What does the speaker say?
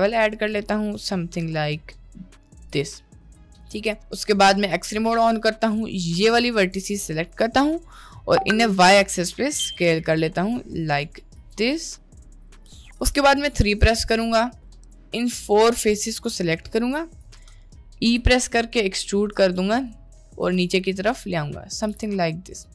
पहले ऐड कर लेता हूँ समथिंग लाइक दिस, ठीक है। उसके बाद मैं एक्सरे मोड ऑन करता हूँ, ये वाली वर्टिसेस सेलेक्ट करता हूँ और इन्हें वाई एक्सेस पे स्केल कर लेता हूँ लाइक दिस। उसके बाद मैं 3 प्रेस करूँगा, इन 4 फेसेस को सिलेक्ट करूँगा, ई प्रेस करके एक्सट्रूड कर दूंगा और नीचे की तरफ ले आऊँगा समथिंग लाइक दिस।